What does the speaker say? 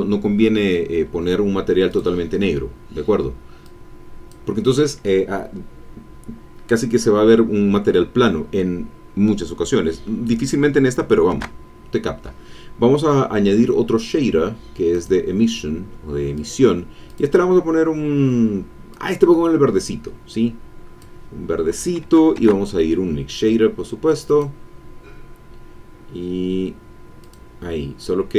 No conviene poner un material totalmente negro, ¿de acuerdo? Porque entonces casi que se va a ver un material plano en muchas ocasiones. Difícilmente en esta, pero vamos, te capta. Vamos a añadir otro shader que es de emission o de emisión. Y este le vamos a poner un... este voy a poner el verdecito, ¿sí? Un verdecito, y vamos a ir un mix shader, por supuesto. Y ahí, solo que